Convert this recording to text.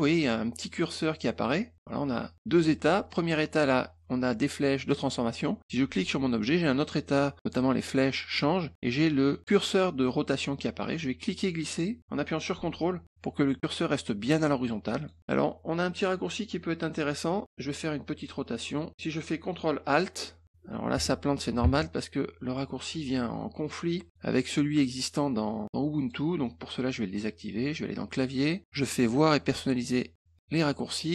vous voyez, il y a un petit curseur qui apparaît. Voilà, on a 2 états. Premier état, là, on a des flèches de transformation. Si je clique sur mon objet, j'ai un autre état, notamment les flèches changent, et j'ai le curseur de rotation qui apparaît. Je vais cliquer et glisser en appuyant sur CTRL pour que le curseur reste bien à l'horizontale. Alors, on a un petit raccourci qui peut être intéressant. Je vais faire une petite rotation. Si je fais CTRL-ALT, alors là, ça plante, c'est normal parce que le raccourci vient en conflit avec celui existant dans Ubuntu. Donc pour cela, je vais le désactiver. Je vais aller dans Clavier. Je fais Voir et personnaliser les raccourcis.